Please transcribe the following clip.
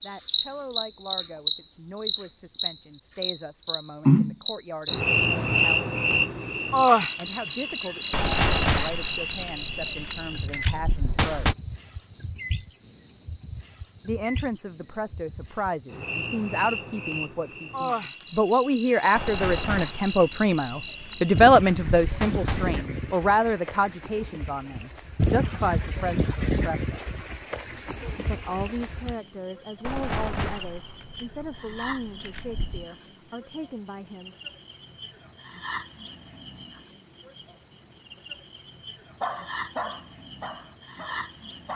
That pillow-like Largo with its noiseless suspension stays us for a moment in the courtyard of the house. And how difficult it is to write of Chopin except in terms of impassioned prose. The entrance of the presto surprises and seems out of keeping with what we've seen. But what we hear after the return of tempo primo, the development of those simple strains, or rather the cogitations on them, justifies the presence of the presto. It's like all these characters, as well as all the others, instead of belonging to Shakespeare, are taken by him.